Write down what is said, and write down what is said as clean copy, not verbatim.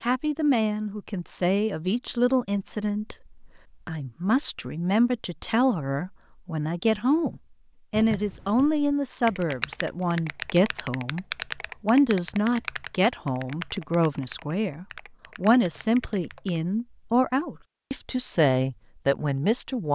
Happy the man who can say of each little incident, "I must remember to tell her when I get home." And it is only in the suburbs that one gets home. One does not get home to Grosvenor Square. One is simply in or out. To say that when Mr.